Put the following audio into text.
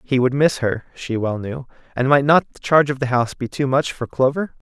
He would miss her, she well knew, and might not the charge of the house be too much for Clover?